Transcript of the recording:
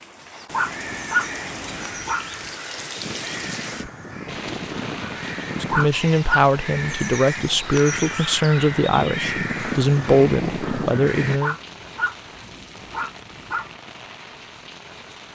His commission empowered him to direct the spiritual concerns of the Irish. He was emboldened by their ignorance